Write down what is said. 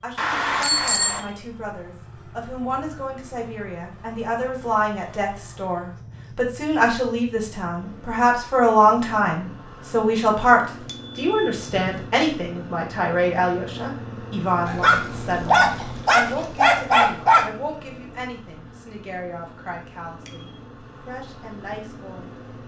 I should take a phone call with my 2 brothers, of whom one is going to Siberia and the other is lying at death's door. But soon I shall leave this town, perhaps for a long time, so we shall part. Do you understand anything of my tirade, Alyosha? Ivan laughed suddenly. I won't give to anyone, I won't give you anything, Snegiryov cried callously. Fresh and nice boy.